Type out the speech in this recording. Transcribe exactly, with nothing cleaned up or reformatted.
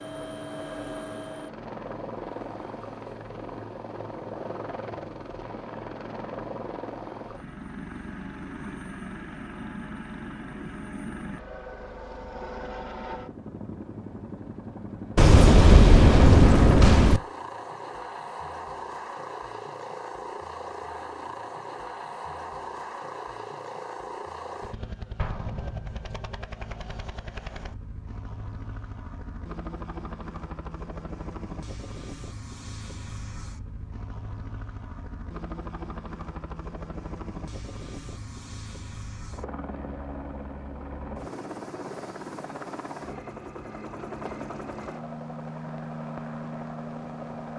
(no speech)